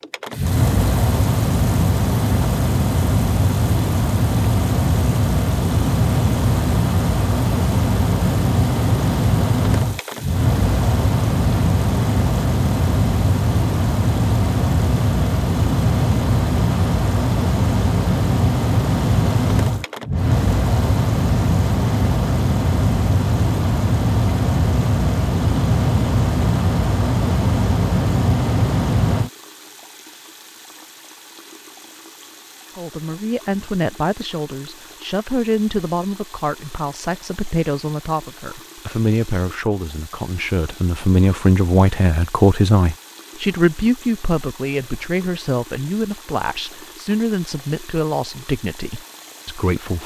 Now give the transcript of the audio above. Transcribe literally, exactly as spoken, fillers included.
Hold the Marie Antoinette by the shoulders, shove her into the bottom of a cart and pile sacks of potatoes on the top of her. A familiar pair of shoulders in a cotton shirt and a familiar fringe of white hair had caught his eye. She'd rebuke you publicly and betray herself and you in a flash, sooner than submit to a loss of dignity. His grateful